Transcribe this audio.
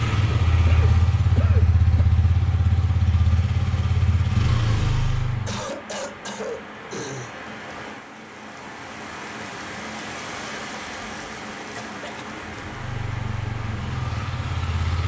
(no speech)